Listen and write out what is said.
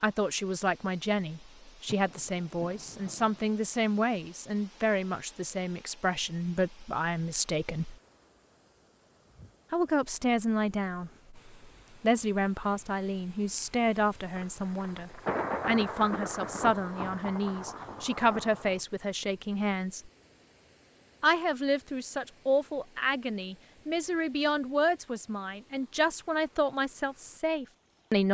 I thought she was like my Jenny. She had the same voice, and something the same ways, and very much the same expression, but I am mistaken. I will go upstairs and lie down. Leslie ran past Eileen, who stared after her in some wonder. Annie flung herself suddenly on her knees. She covered her face with her shaking hands. I have lived through such awful agony. Misery beyond words was mine, and just when I thought myself safe.